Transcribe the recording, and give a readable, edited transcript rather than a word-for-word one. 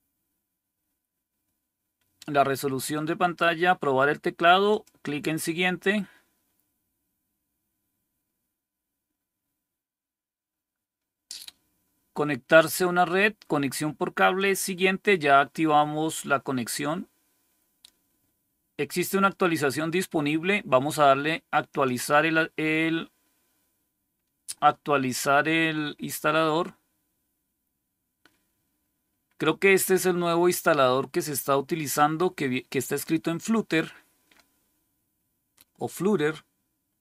la resolución de pantalla, probar el teclado, clic en siguiente. Conectarse a una red, conexión por cable, siguiente, ya activamos la conexión. Existe una actualización disponible, vamos a darle actualizar el instalador. Creo que este es el nuevo instalador que se está utilizando, que está escrito en Flutter o Flutter.